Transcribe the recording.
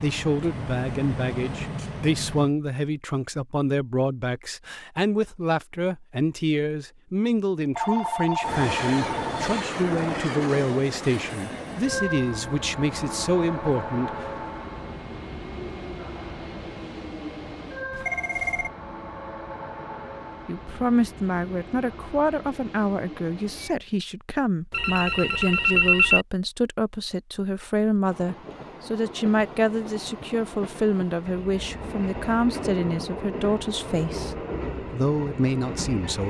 They shouldered bag and baggage. They swung the heavy trunks up on their broad backs, and with laughter and tears, mingled in true French fashion, trudged away to the railway station. This it is which makes it so important. You promised Margaret not a quarter of an hour ago. You said he should come. Margaret gently rose up and stood opposite to her frail mother, so that she might gather the secure fulfillment of her wish from the calm steadiness of her daughter's face. Though it may not seem so,